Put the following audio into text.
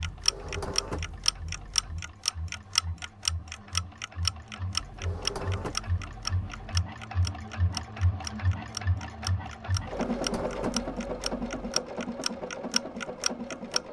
(no speech)